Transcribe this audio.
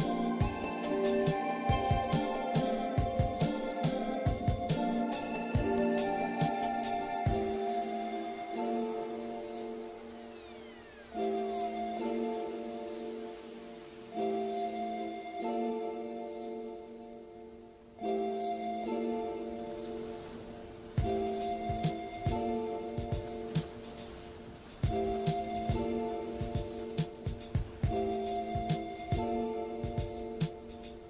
(no speech)